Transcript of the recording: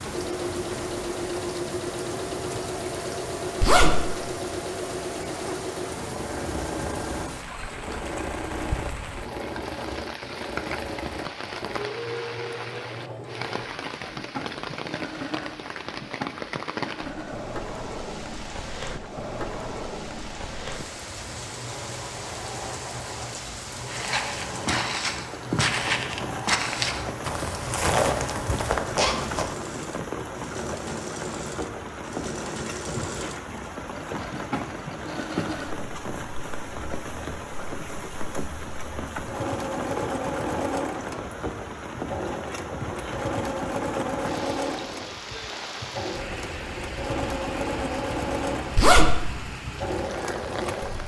(no speech)